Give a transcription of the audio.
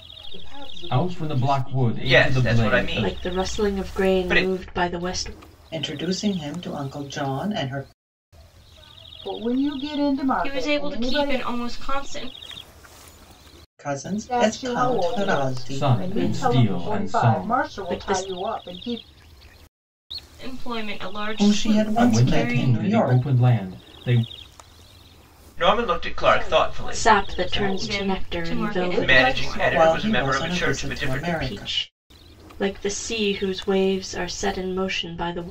Out from the black wood into the blade. Yes, that's what I mean. Like the rustling of grain moved by the west. Introducing him to Uncle John and her. But when you get into market, he was able to keep an almost constant. Cousins as Count Ferralti. Sun and steel and song. Marshall will tie you up and keep. Employment, a large. Whom she had once met in New York. Open land. Norman looked at Clark thoughtfully. Sap that turns to nectar in velvet. The managing editor was a member of a church of a different peach. Like the sea whose waves are set in motion by the